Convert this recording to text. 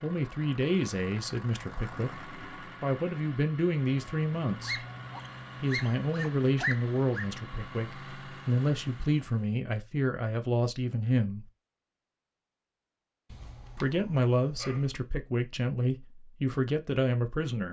"Only 3 days, eh?" said Mr. Pickwick. "Why, what have you been doing these 3 months?" "He is my only relation in the world, Mr. Pickwick, and unless you plead for me, I fear I have lost even him." "Forget, my love," said Mr. Pickwick gently. "You forget that I am a prisoner.